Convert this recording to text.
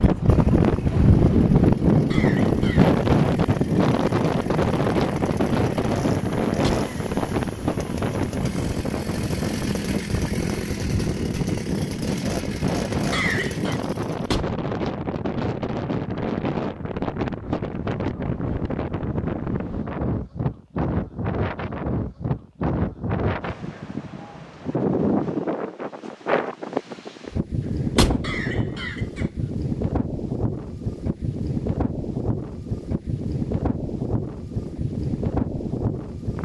(no speech)